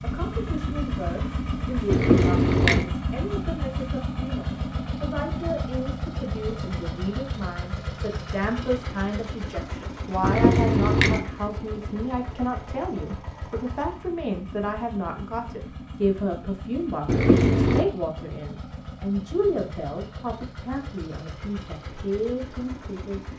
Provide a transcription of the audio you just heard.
A competition in birds, diseases, accidents, any other measures of humor. The writer aims to produce in the reader's mind the dampest kind of dejection. Why I have not got House Needs Me I cannot tell you, but the fact remains that I have not got it. Give her a perfume bottle with slave water in, and Julia Bell, topic casually on a piece of pale pink paper